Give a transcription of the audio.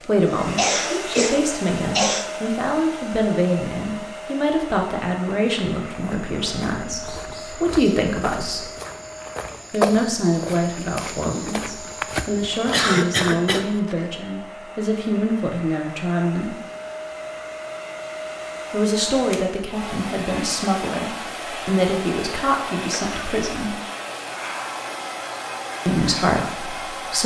Wait a moment. She faced him again, and if Alec had been a vain man, he might have thought that admiration looked from her piercing eyes. What do you think of us? There was no sign of life about Foreman's, and the short trees lonely and virgin, as if human foot had never trodden it. There was a story that the captain had been a smuggler, and that if he was caught, he'd be sent to prison. In his heart,